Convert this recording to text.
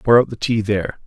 Pour out the tea there.